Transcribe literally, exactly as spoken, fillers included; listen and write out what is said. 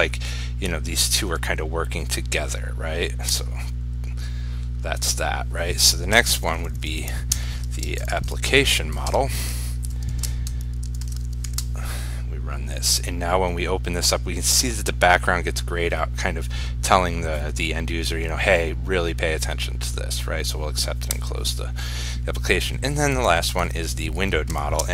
like, you know, these two are kind of working together, right? So that's that, right? So the next one would be the application model. We run this, and now when we open this up, we can see that the background gets grayed out, kind of telling the the end user, you know, hey, really pay attention to this, right? So we'll accept and close the application. And then the last one is the windowed model.